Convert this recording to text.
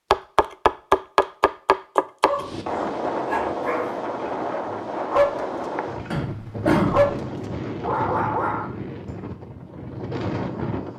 (no speech)